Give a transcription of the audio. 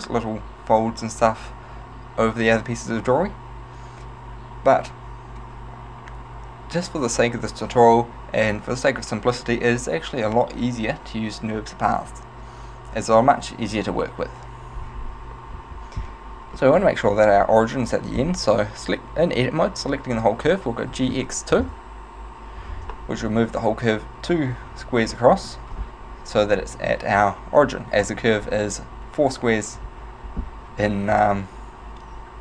little folds and stuff over the other pieces of jewelry. But just for the sake of this tutorial and for the sake of simplicity, it is actually a lot easier to use NURBS paths, as they are much easier to work with. So we want to make sure that our origin is at the end, so select in edit mode, selecting the whole curve, we'll go GX2, which will move the whole curve 2 squares across, so that it's at our origin, as the curve is 4 squares in